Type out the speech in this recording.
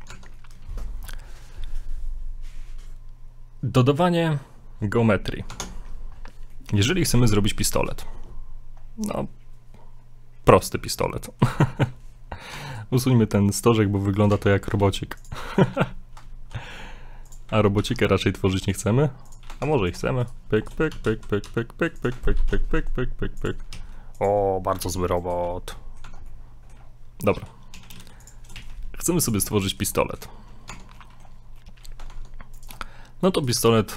Dodawanie geometrii. Jeżeli chcemy zrobić pistolet, no prosty pistolet. Usuńmy ten stożek, bo wygląda to jak robocik. A robocikę raczej tworzyć nie chcemy. A może i chcemy. Pyk, pyk, pyk, pyk, pyk, pyk, pyk, pyk, pyk, pyk, pyk, pyk, pyk. O, bardzo zły robot. Dobra. Chcemy sobie stworzyć pistolet. No to pistolet